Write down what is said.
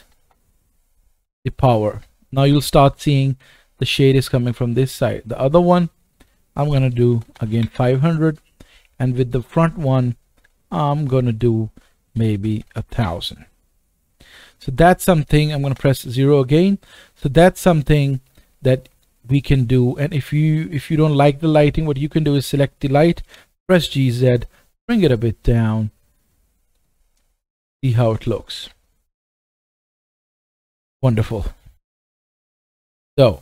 the power. Now you'll start seeing the shade is coming from this side. The other one I'm going to do again 500, and with the front one I'm going to do maybe 1,000. So that's something. I'm going to press 0 again. So that's something that we can do. And if you don't like the lighting, what you can do is select the light, press GZ, bring it a bit down, see how it looks. Wonderful. So